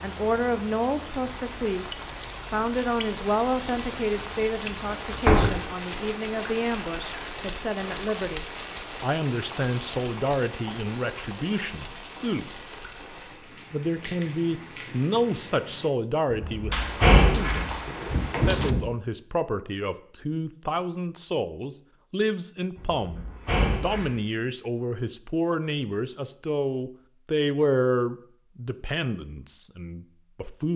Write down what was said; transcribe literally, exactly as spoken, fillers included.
an order of nolle prosequi, founded on his well-authenticated state of intoxication on the evening of the ambush, had set him at liberty. I understand solidarity in retribution, too. But there can be no such solidarity with children. Settled on his property of two thousand souls, lives in pomp, and domineers over his poor neighbors as though they were dependents and buffoons.